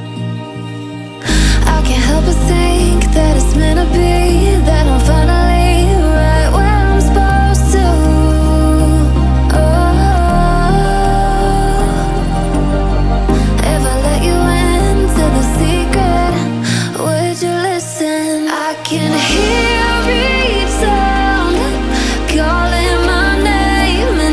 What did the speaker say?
I can't help but think that it's meant to be, that I'm finally right where I'm supposed to. Oh, if I let you into the secret, would you listen? I can hear